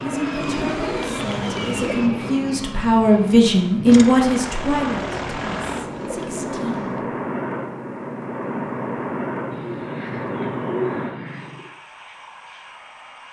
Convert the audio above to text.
Is a confused power vision in what is Twilight Task 16.